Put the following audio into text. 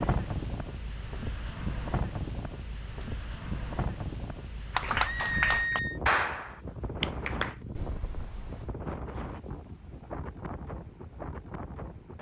(no speech)